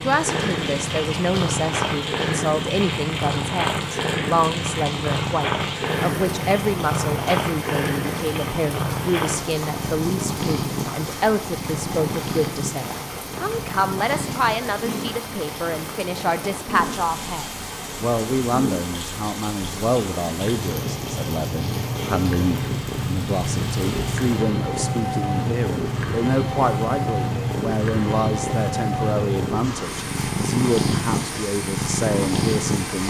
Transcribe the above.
To ascertain this, there was no necessity to consult anything but his hands, long, slender, and white, of which every muscle, every vein became apparent through the skin at the least movement, and eloquently spoke of good descent. Come, let us try another sheet of paper and finish our dispatch offhand. Well, we landowners can't manage well with our labourers, said Levin, handing a glass of tea, freedom of speaking and hearing. They know quite rightly wherein lies their temporary advantage, as you would perhaps be able to say and hear something